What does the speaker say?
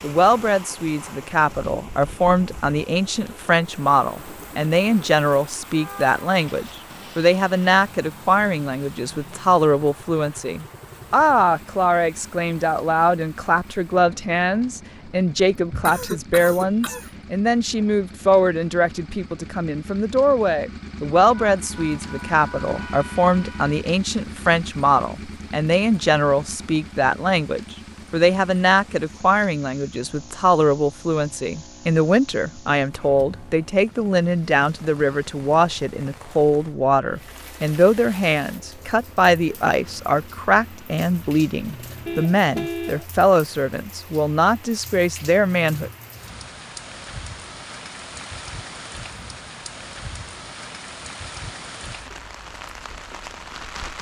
The well-bred Swedes of the capital are formed on the ancient French model, and they in general speak that language, for they have a knack at acquiring languages with tolerable fluency. "Ah!" Clara exclaimed out loud and clapped her gloved hands, and Jacob clapped his bare ones, and then she moved forward and directed people to come in from the doorway. The well-bred Swedes of the capital are formed on the ancient French model, and they in general speak that language, for they have a knack at acquiring languages with tolerable fluency. In the winter, I am told, they take the linen down to the river to wash it in the cold water, and though their hands, cut by the ice, are cracked and bleeding, the men, their fellow servants, will not disgrace their manhood.